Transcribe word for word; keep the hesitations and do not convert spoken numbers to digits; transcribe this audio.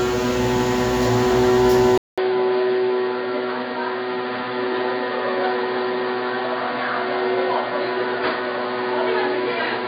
(no speech)